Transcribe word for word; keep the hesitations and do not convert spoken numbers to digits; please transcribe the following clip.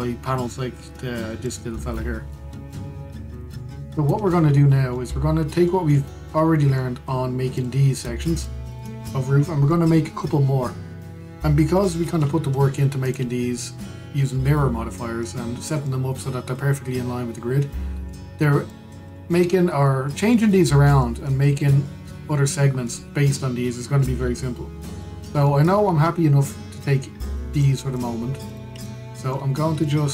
panels like the, this little fella here. So what we're going to do now is we're going to take what we've already learned on making these sections of roof, and we're going to make a couple more. And because we kind of put the work into making these using mirror modifiers and setting them up so that they're perfectly in line with the grid, they're making or changing these around and making other segments based on these is going to be very simple. So I know I'm happy enough to take these for the moment, so I'm going to just